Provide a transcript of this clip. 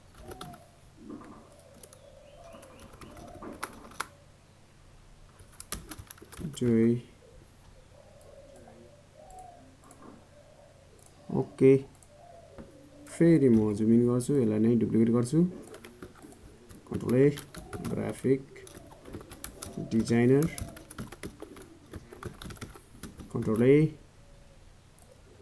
Rồi. Okay फेरि म जुम इन गर्छु यसलाई नै डुप्लिकेट गर्छु कन्ट्रोल ए ग्राफिक डिजाइनर कन्ट्रोल ए